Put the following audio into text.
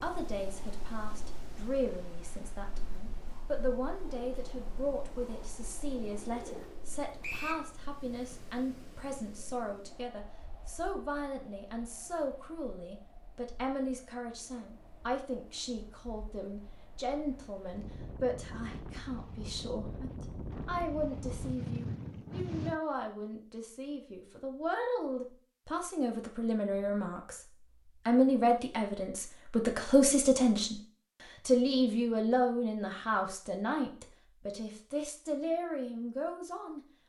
Other days had passed drearily since that time, but the one day that had brought with it Cecilia's letter set past happiness and present sorrow together so violently and so cruelly. But Emily's courage sank. I think she called them gentlemen, but I can't be sure. And I wouldn't deceive you. You know I wouldn't deceive you for the world. Passing over the preliminary remarks, Emily read the evidence with the closest attention. To leave you alone in the house tonight, but if this delirium goes on,